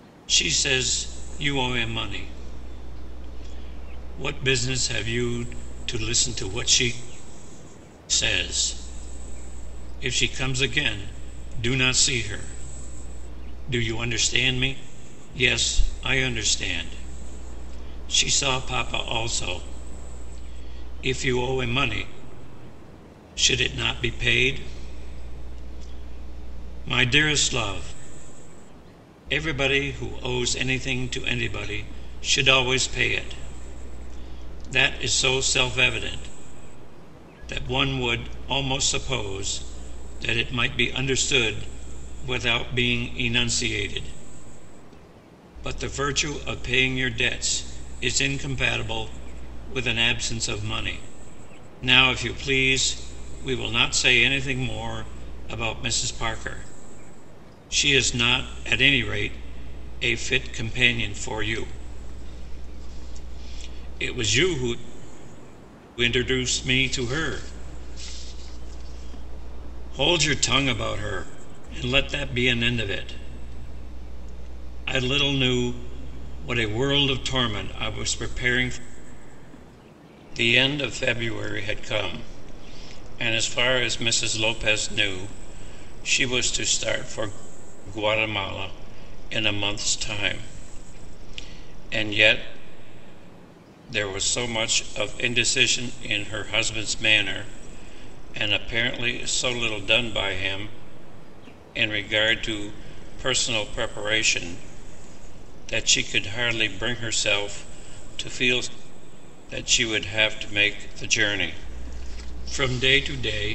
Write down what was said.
She says you owe him money. What business have you to listen to what she says? If she comes again, do not see her. Do you understand me? Yes, I understand. She saw Papa also. If you owe him money, should it not be paid? My dearest love, everybody who owes anything to anybody should always pay it. That is so self-evident that one would almost suppose that it might be understood without being enunciated. But the virtue of paying your debts is incompatible with an absence of money. Now, if you please, we will not say anything more about Mrs. Parker. She is not, at any rate, a fit companion for you. It was you who introduced me to her. Hold your tongue about her, and let that be an end of it. I little knew what a world of torment I was preparing for. The end of February had come, and as far as Mrs. Lopez knew, she was to start for Guatemala in a month's time. And yet, there was so much of indecision in her husband's manner, and apparently so little done by him in regard to personal preparation, that she could hardly bring herself to feel that she would have to make the journey. From day to day,